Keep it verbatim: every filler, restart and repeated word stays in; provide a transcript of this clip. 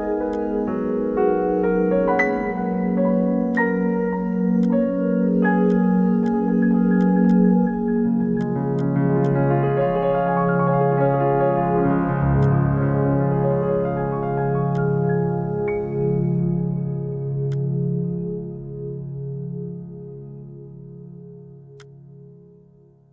(no speech)